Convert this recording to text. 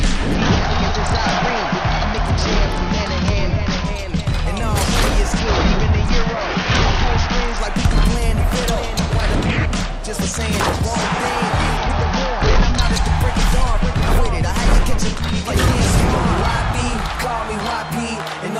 (no speech)